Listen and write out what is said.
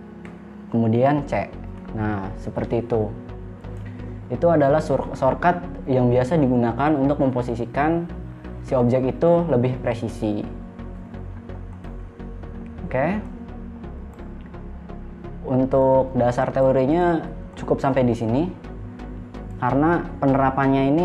kemudian C. Nah, seperti itu. Itu adalah shortcut yang biasa digunakan untuk memposisikan si objek itu lebih presisi. Oke. Untuk dasar teorinya cukup sampai di sini. Karena penerapannya ini